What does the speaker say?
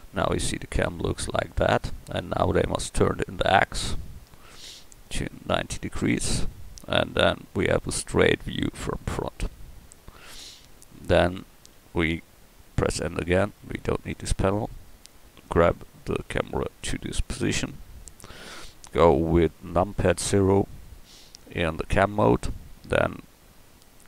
Now you see the cam looks like that, and now they must turn in the X to 90 degrees, and then we have a straight view from front. Then we press N again, we don't need this panel, grab the camera to this position, go with numpad 0 in the cam mode, then